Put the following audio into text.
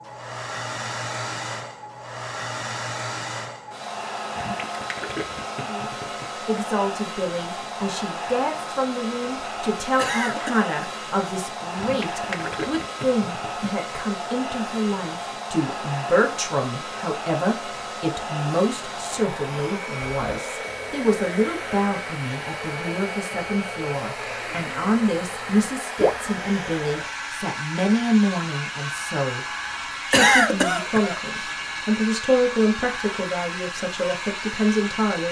exulted Billy as she danced from the room to tell Aunt Hannah of this great and good thing that had come into her life. To Bertram, however, it most certainly was. There was a little balcony at the rear of the second floor, and on this Mrs. Stetson and Billy sat many a morning and sewed. Chronicles, and the historical and practical value of such a record depends entirely